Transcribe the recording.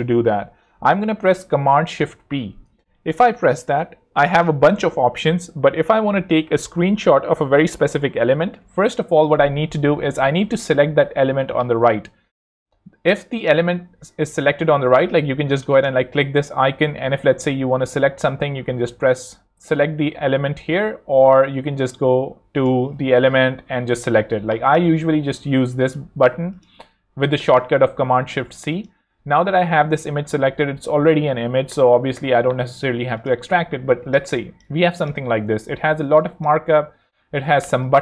To do that, I'm going to press Command-Shift-P. If I press that, I have a bunch of options, but if I want to take a screenshot of a very specific element, first of all, what I need to do is I need to select that element on the right. If the element is selected on the right, like you can just go ahead and like click this icon, and if let's say you want to select something, you can just press select the element here, or you can just go to the element and just select it. Like I usually just use this button with the shortcut of Command-Shift-C. Now that I have this image selected, it's already an image, so obviously I don't necessarily have to extract it. But let's say we have something like this. It has a lot of markup, it has some buttons.